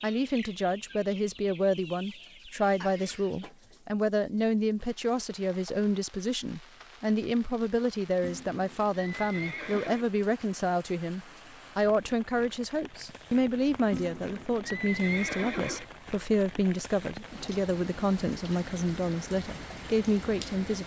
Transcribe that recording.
I leave him to judge whether his be a worthy one, tried by this rule; and whether, knowing the impetuosity of his own disposition, and the improbability there is that my father and family will ever be reconciled to him, I ought to encourage his hopes. You may believe, my dear, that the thoughts of meeting Mr. Lovelace, for fear of being discovered, together with the contents of my cousin Dolly's letter, gave me great and visible uneasiness.